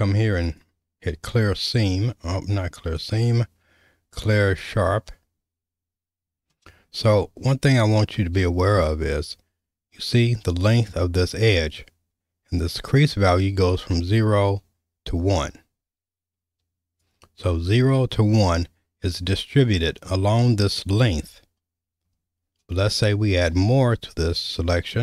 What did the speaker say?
come here and hit clear seam. Oh, not clear seam, clear sharp. So one thing I want you to be aware of is, you see the length of this edge, and this crease value goes from 0 to 1. So 0 to 1 is distributed along this length. Let's say we add more to this selection.